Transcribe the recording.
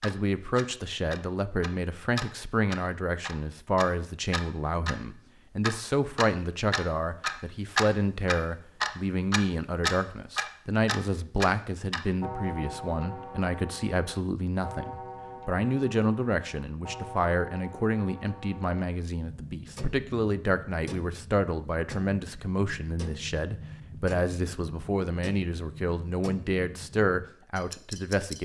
As we approached the shed, the leopard made a frantic spring in our direction as far as the chain would allow him, and this so frightened the chukadar that he fled in terror, leaving me in utter darkness. The night was as black as had been the previous one, and I could see absolutely nothing. But I knew the general direction in which to fire and accordingly emptied my magazine at the beast. A particularly dark night, we were startled by a tremendous commotion in this shed, but as this was before the man-eaters were killed, no one dared stir out to investigate.